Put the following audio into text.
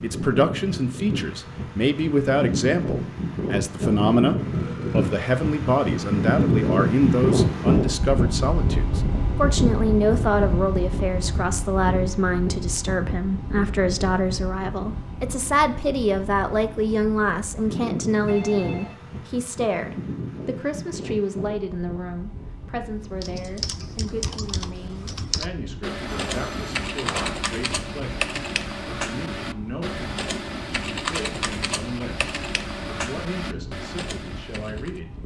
Its productions and features may be without example, as the phenomena of the heavenly bodies undoubtedly are in those undiscovered solitudes. Fortunately, no thought of worldly affairs crossed the latter's mind to disturb him after his daughter's arrival. It's a sad pity of that likely young lass in Cantonelli Dean. He stared. The Christmas tree was lighted in the room. Presents were there, and good food remained. Manuscript was doubtless important to great pleasure. What interest and sympathy shall I read it?